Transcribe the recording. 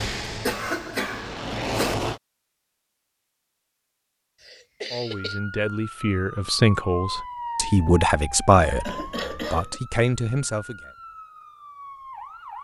Always in deadly fear of sinkholes. He would have expired, but he came to himself again.